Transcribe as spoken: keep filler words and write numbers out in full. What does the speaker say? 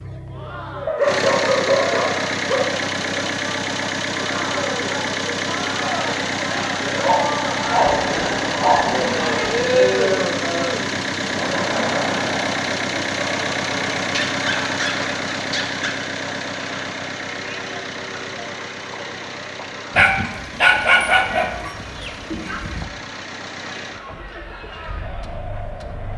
(no speech)